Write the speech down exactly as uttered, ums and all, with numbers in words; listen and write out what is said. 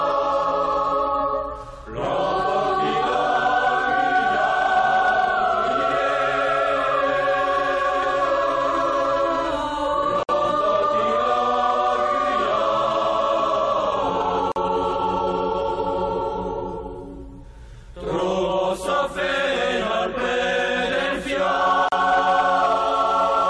(no speech)